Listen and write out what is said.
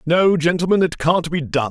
No, gentlemen, it can't be done.